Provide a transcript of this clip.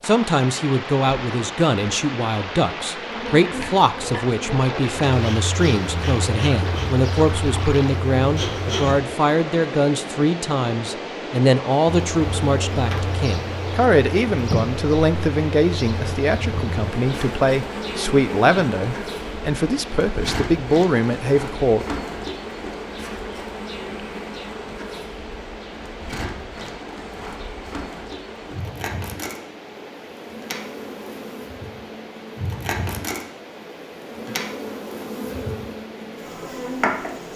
Sometimes he would go out with his gun and shoot wild ducks, great flocks of which might be found on the streams close at hand. When the corpse was put in the ground, the guard fired their guns 3 times, and then all the troops marched back to camp. Curry had even gone to the length of engaging a theatrical company to play Sweet Lavender, and for this purpose the big ballroom at Hever Court